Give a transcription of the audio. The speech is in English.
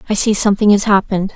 I see something has happened.